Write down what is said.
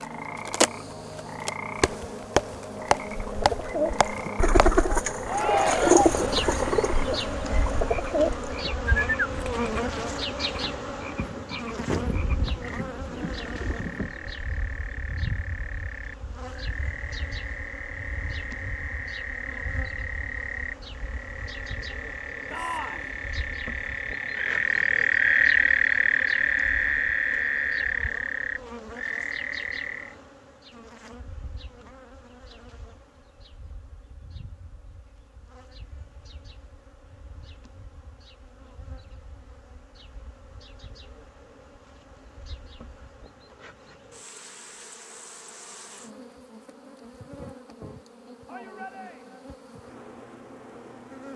Are you ready?